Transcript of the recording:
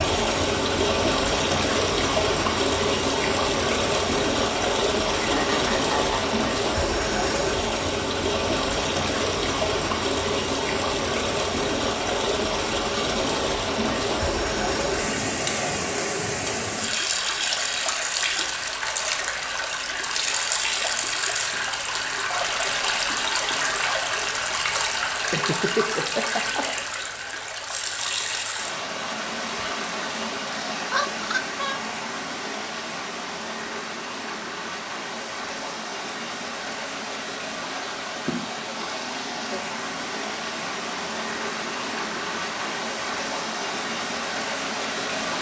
(no speech)